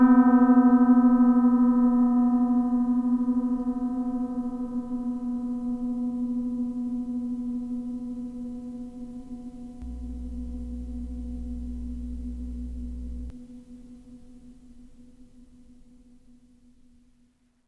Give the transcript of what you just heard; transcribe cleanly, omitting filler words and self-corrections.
(no speech)